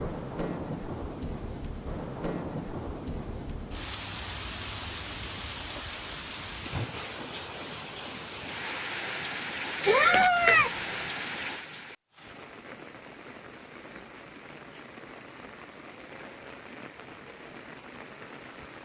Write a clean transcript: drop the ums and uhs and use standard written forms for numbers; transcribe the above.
(no speech)